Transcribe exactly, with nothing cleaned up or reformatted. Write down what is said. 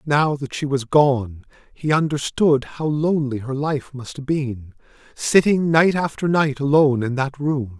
Now that she was gone, he understood how lonely her life must have been, sitting night after night alone in that room,